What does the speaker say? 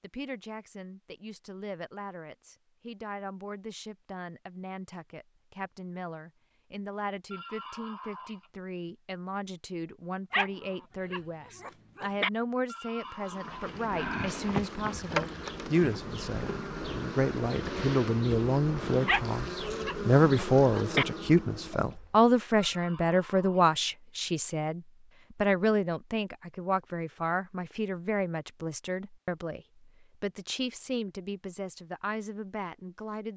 The Peter Jackson that used to live at Lateretz, he died on board the ship Dun of Nantucket, Captain Miller, in the latitude 1553 and longitude 148.30 west. I have no more to say at present, but write as soon as possible. Eunice was saying, and a great light kindled in me a longing for their talk. Never before with such acuteness felt. All the fresher and better for the wash, she said. But I really don't think I could walk very far. My feet are very much blistered. Terribly. But the chief seemed to be possessed of the eyes of a bat and glided